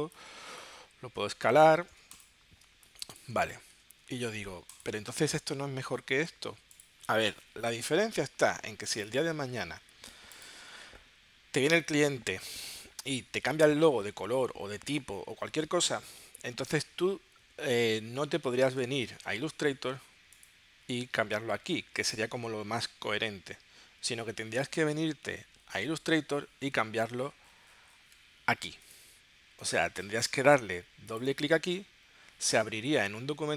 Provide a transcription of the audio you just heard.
lo puedo escalar. Vale, y yo digo, pero entonces esto no es mejor que esto. A ver, la diferencia está en que si el día de mañana te viene el cliente y te cambia el logo de color o de tipo o cualquier cosa, entonces tú no te podrías venir a Illustrator y cambiarlo aquí, que sería como lo más coherente, sino que tendrías que venirte a Illustrator y cambiarlo aquí. O sea, tendrías que darle doble clic aquí, se abriría en un documento